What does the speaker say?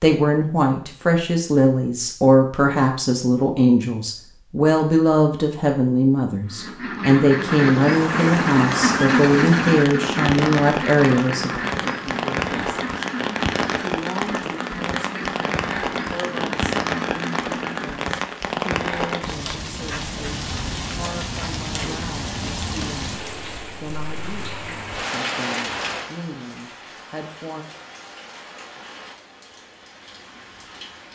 They were in white, fresh as lilies, or perhaps as little angels, well beloved of heavenly mothers. And they came running from the house, their golden hair shining like arrows. Had formed